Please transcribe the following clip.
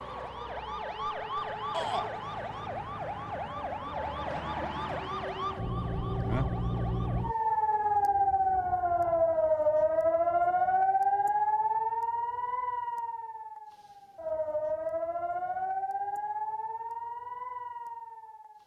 (no speech)